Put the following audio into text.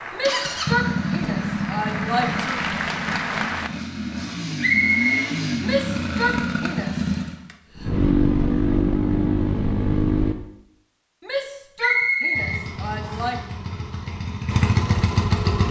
Mr. Penis, I'd like to... Mr. Penis. Mr. Penis, I'd like...